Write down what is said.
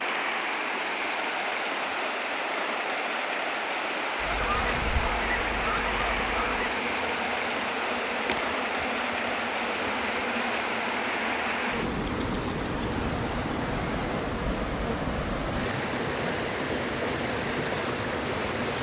(no speech)